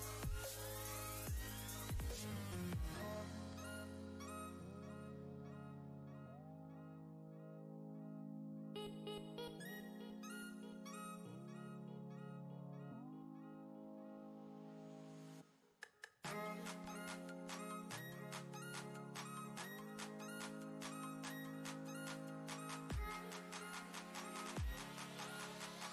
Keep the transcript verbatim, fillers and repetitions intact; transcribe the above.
(no speech)